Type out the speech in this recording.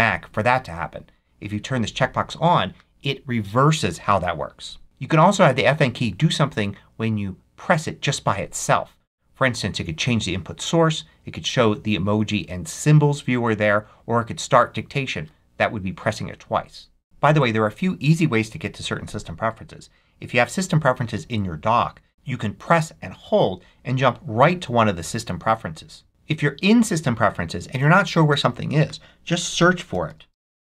Mac for that to happen. If you turn this checkbox on, it reverses how that works. You can also have the FN key do something when you press it just by itself. For instance, it could change the input source. It could show the emoji and symbols viewer there, or it could start dictation. That would be pressing it twice. By the way, there are a few easy ways to get to certain system preferences. If you have system preferences in your dock, you can press and hold and jump right to one of the system preferences. If you're in system preferences and you're not sure where something is, just search for it.